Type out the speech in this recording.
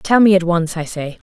Tell me at once, I say.